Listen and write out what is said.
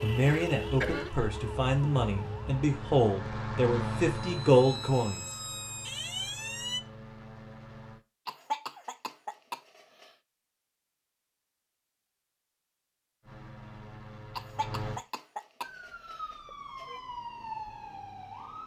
The marionette opened the purse to find the money, and behold, there were 50 gold coins.